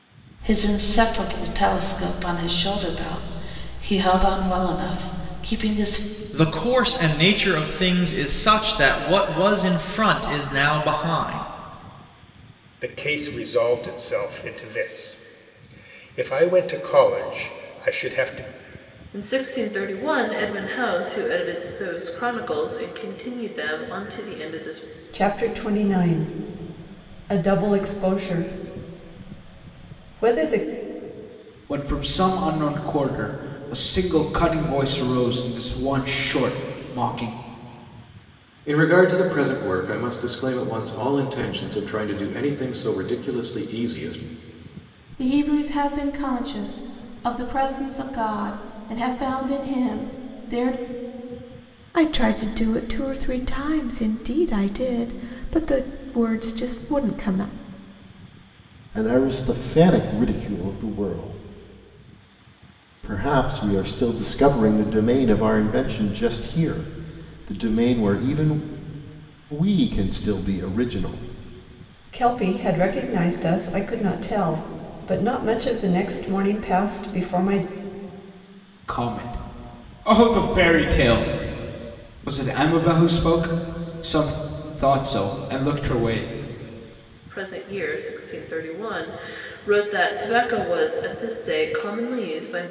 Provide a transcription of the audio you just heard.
His inseparable telescope on his shoulder belt, he held on well enough, keeping his... The course and nature of things is such that what was in front is now behind. The case resolved itself into this. If I went to college, I should have to... In 1631, Edmund Howes, who edited Stow's Chronicles and continued them unto the end of this... Chapter 29. A double exposure. When from some unknown quarter, a single cutting voice arose in this one short, mocking. In regard to the present work, I must disclaim at once all intentions of trying to do anything so ridiculously easy as... The Hebrews have been conscious of the presence of God and have found in him their... I tried to do it 2 or 3 times, indeed I did, but the words just wouldn't come out. An Aristophatic ridicule of the world. Perhaps we are still discovering the domain of our invention just here, the domain where even we can still be original. Kelpie had recognized us, I could not tell, but not much of the next morning passed before my... Comment. Oh, the fairy tale! Was it Amabel who spoke? Some thought so, and looked her way. Present year, 1631, wrote that tobacco was at this day commonly used by